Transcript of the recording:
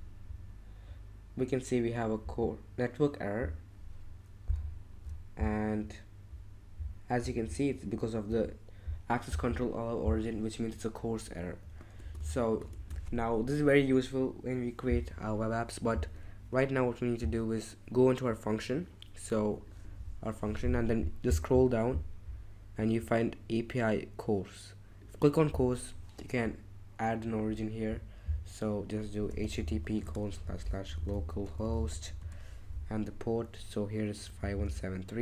we can see we have a core network error, and as you can see, it's because of the access control allow origin, which means it's a coarse error. So now this is very useful when we create our web apps, but right now what we need to do is go into our function, so our function, and then just scroll down and you find API course. Click on course, you can add an origin here, so just do http://localhost and the port, so here is 5173.